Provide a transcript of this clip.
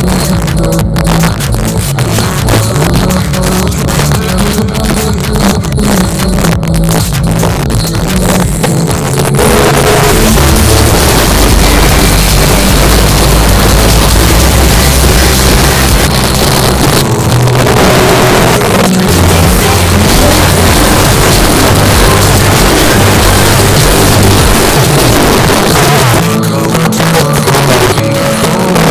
(no speech)